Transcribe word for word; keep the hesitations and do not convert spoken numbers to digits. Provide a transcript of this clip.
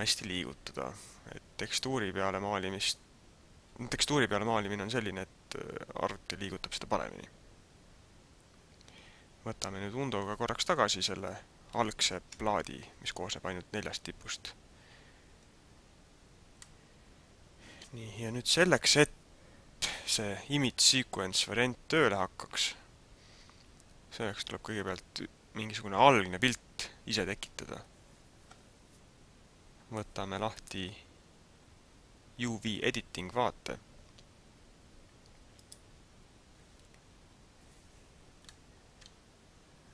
hästi liigutada, et tekstuuri peale maalimist, tekstuuri peale maalimine on selline, et arvuti liigutab seda paremini. Võtame nüüd Undoga korraks tagasi selle algse plaadi, mis koosneb ainult neljast tipust. Nii, ja nüüd selleks, et see image sequence variant tööle hakkaks, selleks tuleb kõigepealt mingisugune algne pilt ise tekitada. Võtame lahti U V editing vaate.